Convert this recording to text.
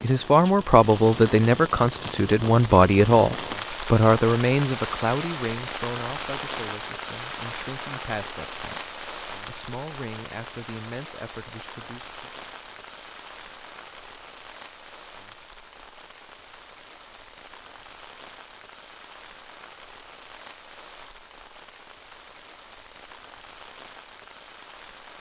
It is far more probable that they never constituted one body at all, but are the remains of a cloudy ring thrown off by the solar system and shrinking past that point, a small ring after the immense effort which produced